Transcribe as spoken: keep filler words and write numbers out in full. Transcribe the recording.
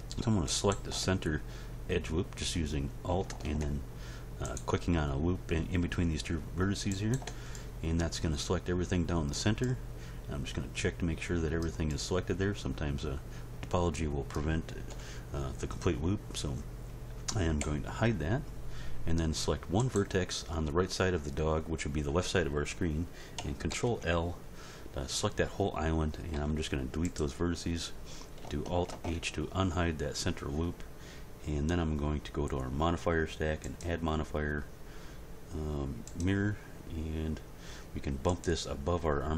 So I'm going to select the center edge loop just using Alt and then uh, clicking on a loop in, in between these two vertices here, and that's going to select everything down the center. And I'm just going to check to make sure that everything is selected there. Sometimes uh, topology will prevent uh, the complete loop, so I am going to hide that and then select one vertex on the right side of the dog, which would be the left side of our screen, and Control L to select that whole island, and I'm just going to delete those vertices. Do Alt H to unhide that center loop, and then I'm going to go to our modifier stack and add modifier um, mirror, and we can bump this above our arm